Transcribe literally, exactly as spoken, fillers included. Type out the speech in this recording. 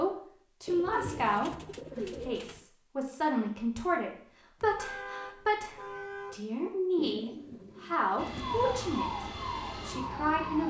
to Moscow." Her face was suddenly contorted. "But, but, dear me, how fortunate!" she cried in a